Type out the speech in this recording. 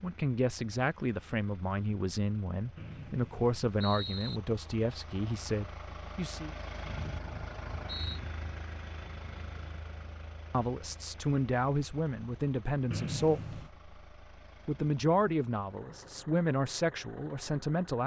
One can guess exactly the frame of mind he was in when, in the course of an argument with Dostoevsky, he said, "You see, novelists to endow his women with independence of soul. With the majority of novelists, women are sexual or sentimental